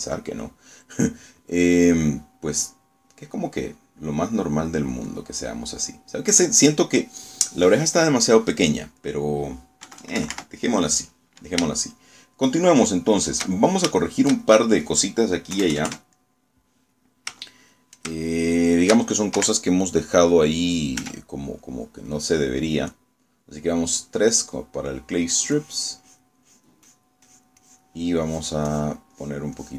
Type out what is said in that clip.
pensar que no. Pues que es como que lo más normal del mundo que seamos así. ¿Sabes qué? Siento que la oreja está demasiado pequeña, pero dejémosla así, dejémosla así. Continuemos entonces. Vamos a corregir un par de cositas aquí y allá. Digamos que son cosas que hemos dejado ahí como que no se debería. Así que vamos 3 para el clay strips. Y vamos a poner un poquito